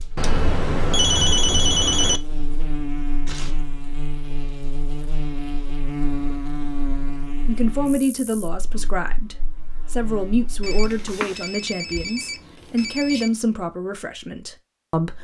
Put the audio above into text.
In conformity to the laws prescribed, several mutes were ordered to wait on the champions and carry them some proper refreshment.